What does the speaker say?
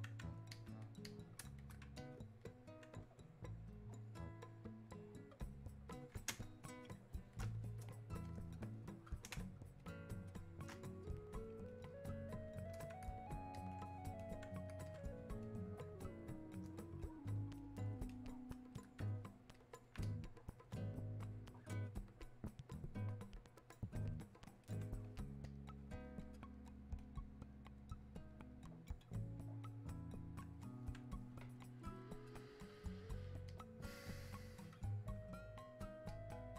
(no speech)